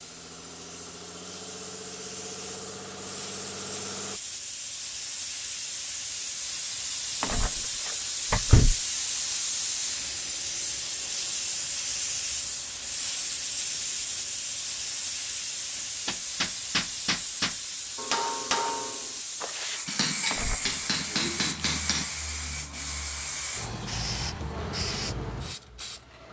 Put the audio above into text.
(no speech)